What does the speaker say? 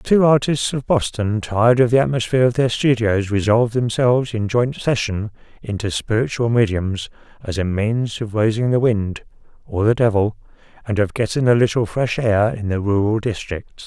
Two artists of Boston, tired of the atmosphere of their studios, resolved themselves in joint session into spiritual mediums as a means of raising the wind, or the devil, and of getting a little fresh air in the rural districts.